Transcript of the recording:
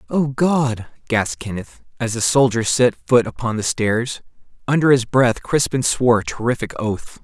"Oh, God!" gasped Kenneth, as the soldier set foot upon the stairs. Under his breath, Crispin swore a terrific oath.